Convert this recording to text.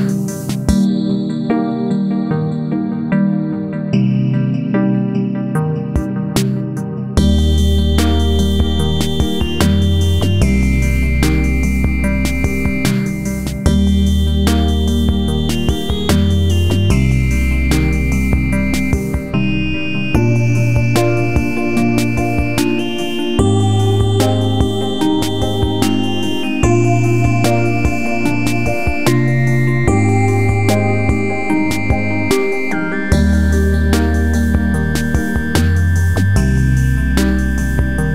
(no speech)